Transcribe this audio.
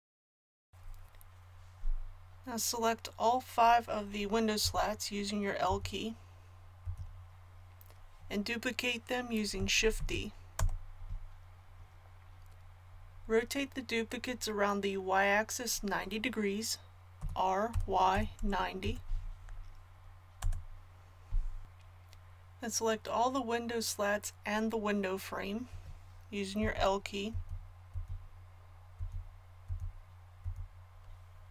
Now select all 5 of the window slats using your L key and duplicate them using Shift D. Rotate the duplicates around the y-axis 90 degrees, R, Y, 90. Then select all the window slats and the window frame using your L key.